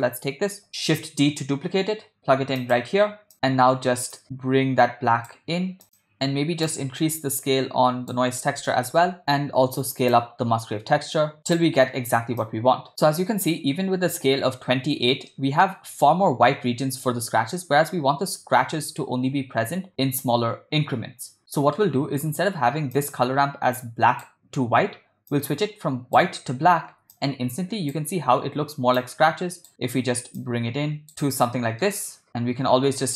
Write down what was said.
Let's take this, Shift D to duplicate it, plug it in right here, and now just bring that black in, and maybe just increase the scale on the noise texture as well, and also scale up the Musgrave texture till we get exactly what we want. So as you can see, even with a scale of 28, we have far more white regions for the scratches, whereas we want the scratches to only be present in smaller increments. So what we'll do is, instead of having this color ramp as black to white, we'll switch it from white to black, and instantly you can see how it looks more like scratches if we just bring it in to something like this. And we can always just